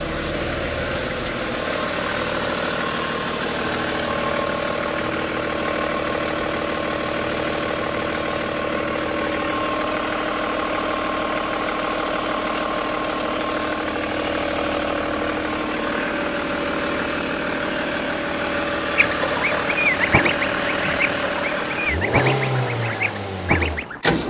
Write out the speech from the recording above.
(no speech)